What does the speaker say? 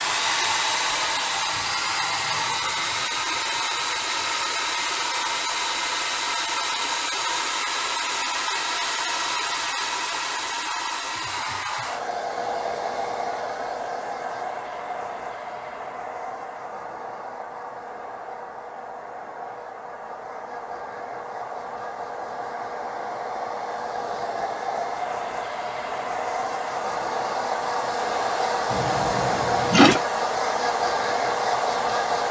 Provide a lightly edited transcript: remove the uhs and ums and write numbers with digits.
(no speech)